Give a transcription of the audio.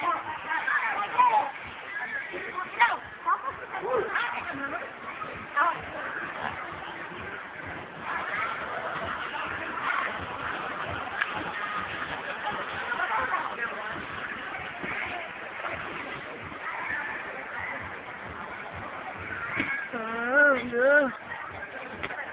(no speech)